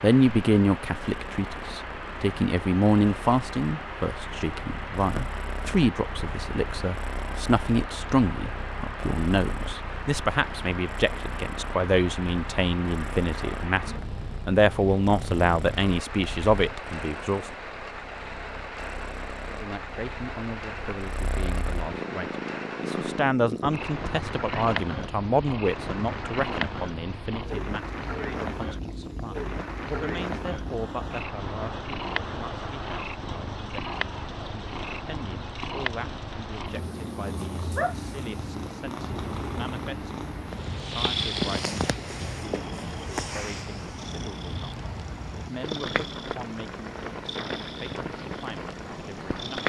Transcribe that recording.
Then you begin your Catholic treatise, taking every morning fasting, first shaking the vial, 3 drops of this elixir, snuffing it strongly up your nose. This perhaps may be objected against by those who maintain the infinity of matter, and therefore will not allow that any species of it can be exhausted. This will stand as an uncontestable argument that our modern wits are not to reckon upon the infinity of matter for a constant supply. What remains therefore but that our last people must be held depending all that can be objected by these supercilious senses manifest society of writing very considerable number. Men were put upon making fatal climate, delivering nothing.